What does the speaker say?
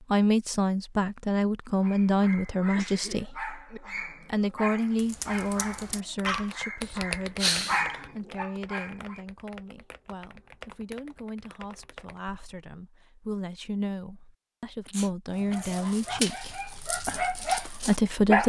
I made signs back that I would come and dine with Her Majesty, and accordingly I ordered that her servants should prepare her dinner and carry it in and then call me. Well, if we don't go into hospital after them, we'll let you know. A splash of mud on your downy cheek. At the foot of the